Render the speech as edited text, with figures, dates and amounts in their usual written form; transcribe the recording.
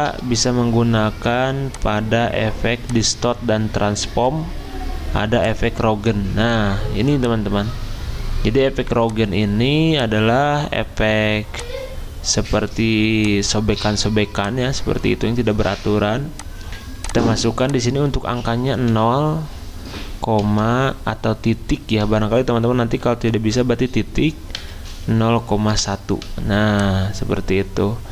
bisa menggunakan pada efek distort dan transform, ada efek Rogen. Nah, ini teman-teman. Jadi efek Rogen ini adalah efek seperti sobekan-sobekan ya, seperti itu yang tidak beraturan. Kita masukkan di sini untuk angkanya 0, atau titik ya. Barangkali teman-teman nanti kalau tidak bisa berarti titik 0,1. Nah, seperti itu.